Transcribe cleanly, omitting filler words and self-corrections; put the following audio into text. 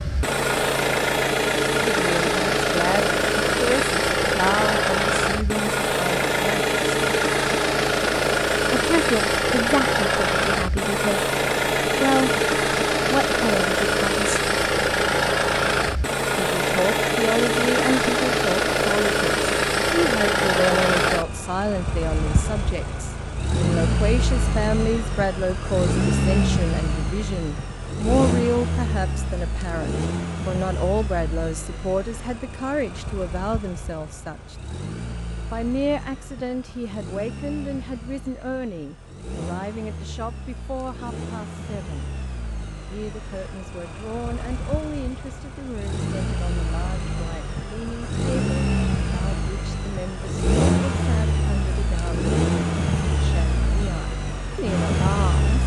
Exactly perfectly happy because, well, what color does it promise? People talk theology and people talk politics. We hope that they'll only talk silently on these subjects. In loquacious families, Bradlow caused dissension and division, more real perhaps than apparent, for not all Bradlow's supporters had the courage to avow themselves such. By mere accident he had wakened and had risen early, arriving at the shop before 7:30. Here the curtains were drawn and all the interest of the room centered on the large white cleaning table, about which the members sat under the garden of chandelier. In alarm,